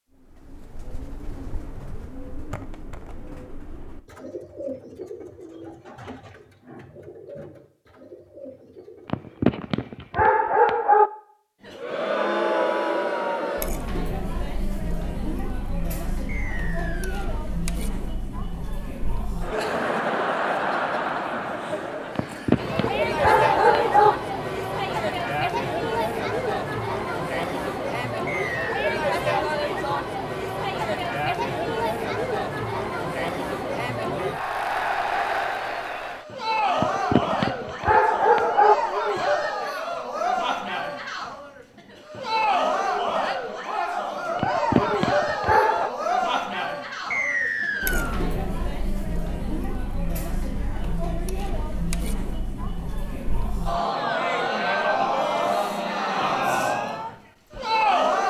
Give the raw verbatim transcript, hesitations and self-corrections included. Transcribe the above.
(no speech)